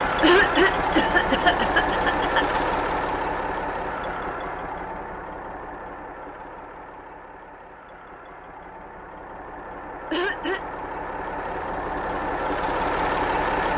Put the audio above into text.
(no speech)